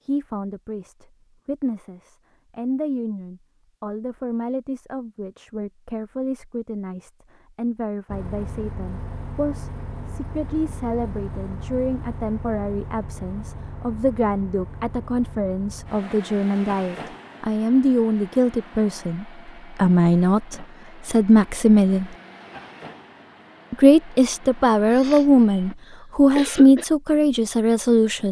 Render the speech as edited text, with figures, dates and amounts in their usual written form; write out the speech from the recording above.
He found the priest, witnesses, and the union, all the formalities of which were carefully scrutinized and verified by Satan, was secretly celebrated during a temporary absence of the Grand Duke at a conference of the German Diet. "I am the only guilty person, am I not?" said Maximilian. "Great is the power of a woman who has made so courageous a resolution.